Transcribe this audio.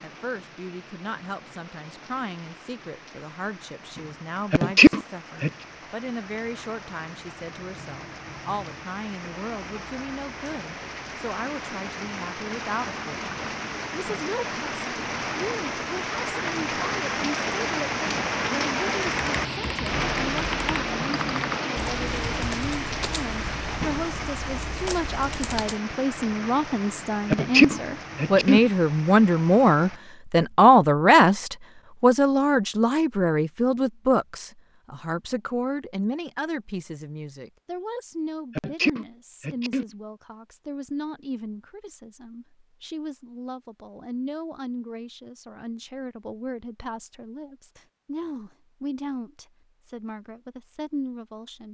At first, Beauty could not help sometimes crying in secret for the hardships she was now obliged to suffer. But in a very short time she said to herself, all the crying in the world would do me no good, so I will try to be happy without a court. Mrs. Wilcox, really, we'll have something quiet and stable at home. When the weather is consented, we must have arrangement whether there is a new plan. The hostess was too much occupied in placing Rothenstein to answer. What made her wonder more than all the rest was a large library filled with books, a harpsichord, and many other pieces of music. There was no bitterness in Mrs. Wilcox. There was not even criticism. She was lovable, and no ungracious or uncharitable word had passed her lips. No, we don't, said Margaret with a sudden revulsion.